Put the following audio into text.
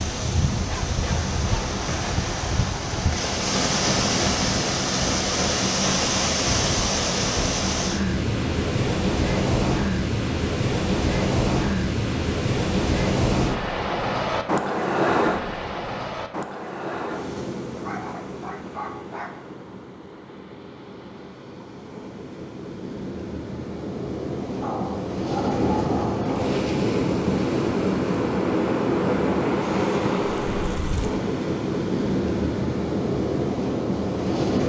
(no speech)